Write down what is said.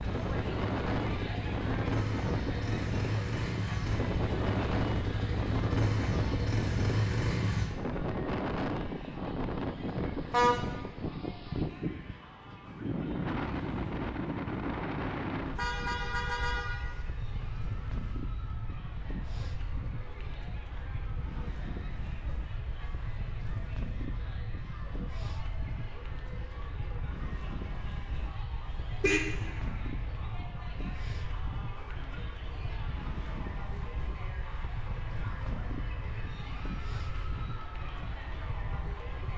(no speech)